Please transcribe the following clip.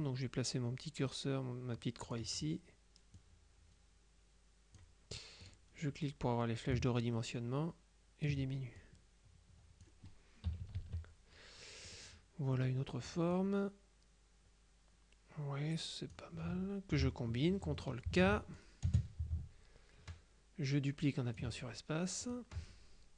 Donc je vais placer mon petit curseur, ma petite croix ici. Je clique pour avoir les flèches de redimensionnement et je diminue. Voilà une autre forme. Ouais, c'est pas mal. Que je combine, CTRL K. Je duplique en appuyant sur espace.